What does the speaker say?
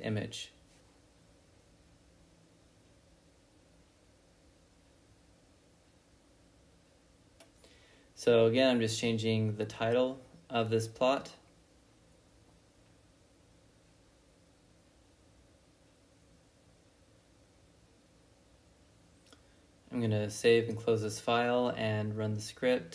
image. So again, I'm just changing the title of this plot. I'm going to save and close this file and run the script.